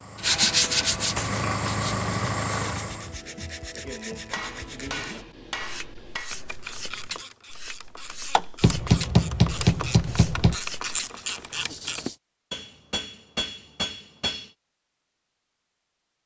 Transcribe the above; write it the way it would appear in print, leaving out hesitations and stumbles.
(no speech)